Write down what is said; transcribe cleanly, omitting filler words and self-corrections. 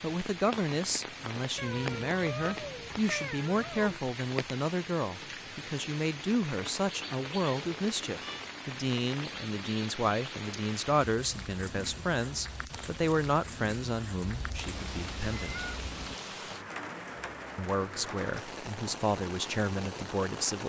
But with a governess, unless you mean to marry her, you should be more careful than with another girl, because you may do her such a world of mischief." The Dean and the Dean's wife and the Dean's daughters had been her best friends, but they were not friends on whom she could be dependent. Warwick Square, and whose father was chairman of the Board of Civil